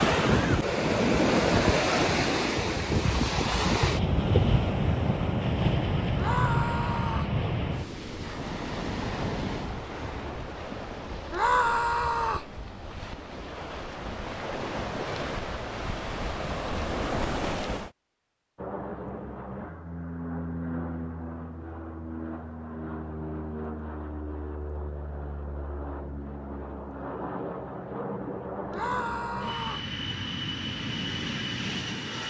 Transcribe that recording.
(no speech)